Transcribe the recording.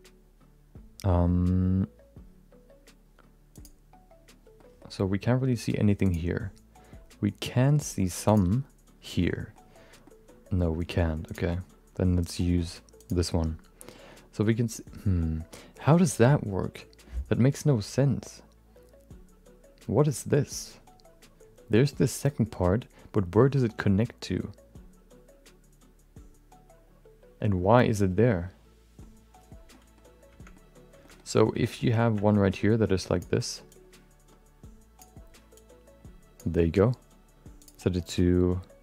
So we can't really see anything here. We can see some here. No, we can't. Okay, then let's use this one. So we can see, how does that work? That makes no sense. What is this? There's this second part, but where does it connect to? And why is it there? So if you have one right here that is like this, there you go. Set it to